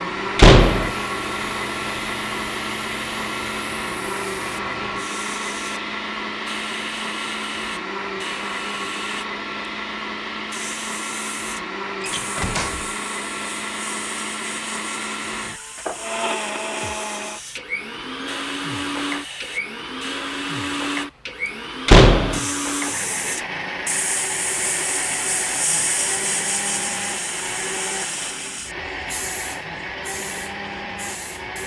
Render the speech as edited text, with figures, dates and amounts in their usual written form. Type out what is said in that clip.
(no speech)